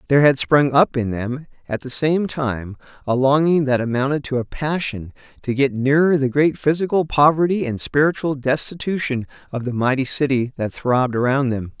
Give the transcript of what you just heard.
There had sprung up in them, at the same time, a longing that amounted to a passion to get nearer the great physical poverty and spiritual destitution of the mighty city that throbbed around them.